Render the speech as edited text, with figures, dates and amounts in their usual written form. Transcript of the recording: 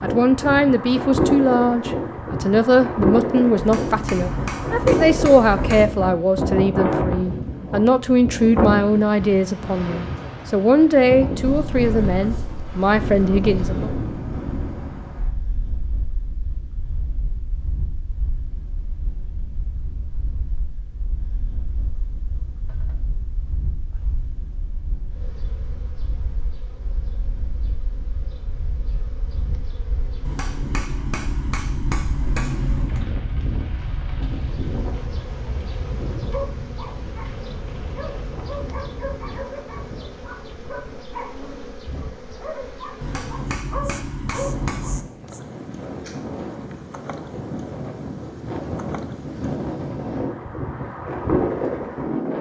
At one time the beef was too large, at another the mutton was not fat enough. I think they saw how careful I was to leave them free, and not to intrude my own ideas upon them. So one day 2 or 3 of the men, my friend Higgins among them,